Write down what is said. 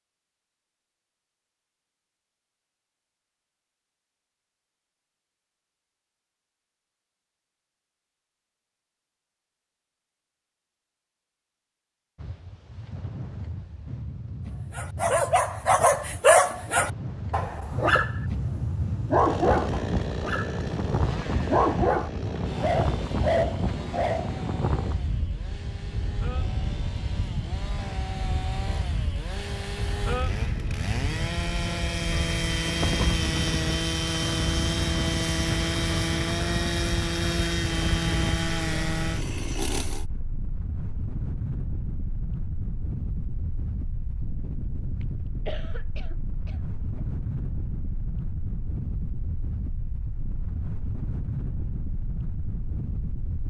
(no speech)